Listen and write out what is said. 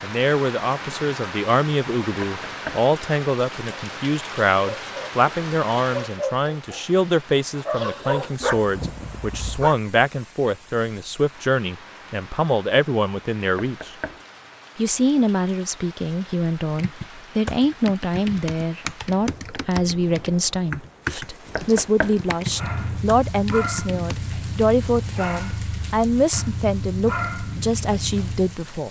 and there were the officers of the army of Ugabu, all tangled up in a confused crowd, flapping their arms and trying to shield their faces from the clanking swords, which swung back and forth during the swift journey and pummeled everyone within their reach. "You see, in a manner of speaking," he went on, "there ain't no time there, not as we reckons time." Miss Woodley blushed, Lord Elbridge sneered, Dorriforth frowned, and Miss Fenton looked just as she did before.